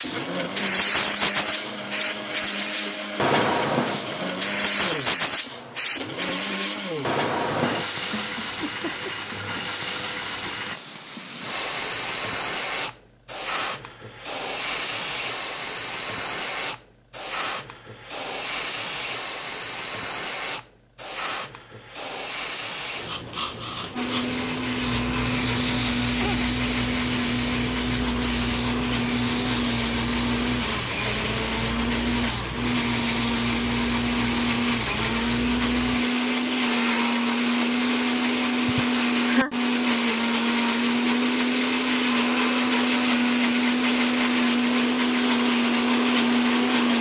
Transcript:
(no speech)